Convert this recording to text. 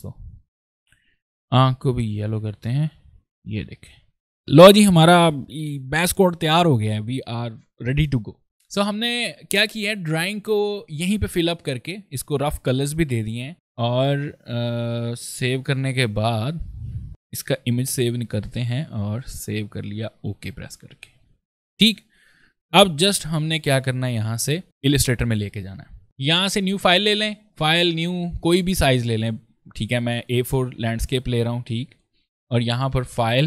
तो आँख को भी येलो करते हैं, ये देखें। लो जी, हमारा बेस कोड तैयार हो गया है, we are ready to go. सो हमने क्या किया है, ड्राइंग को यहीं पे फिलअप करके इसको रफ कलर्स भी दे दिए हैं और सेव करने के बाद इसका इमेज सेव करते हैं और सेव कर लिया ओके प्रेस करके। ठीक, अब जस्ट हमने क्या करना है, यहाँ से इलस्ट्रेटर में लेके जाना है। यहाँ से न्यू फाइल ले लें, फाइल न्यू कोई भी साइज़ ले लें, ठीक है। मैं A4 लैंडस्केप ले रहा हूँ, ठीक। और यहाँ पर फाइल